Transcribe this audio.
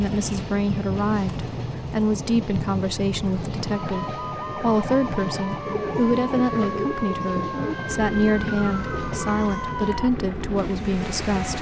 that Mrs. Vrain had arrived, and was deep in conversation with the detective, while a third person, who had evidently accompanied her, sat near at hand, silent but attentive to what was being discussed.